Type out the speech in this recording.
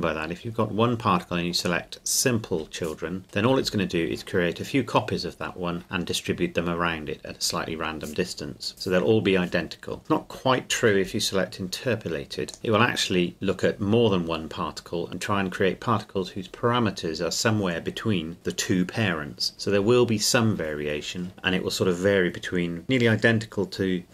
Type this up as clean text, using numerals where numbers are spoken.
By that, if you've got one particle and you select simple children, then all it's going to do is create a few copies of that one and distribute them around it at a slightly random distance. So they'll all be identical. Not quite true if you select interpolated. It will actually look at more than one particle and try and create particles whose parameters are somewhere between the two parents. So there will be some variation, and it will sort of vary between nearly identical to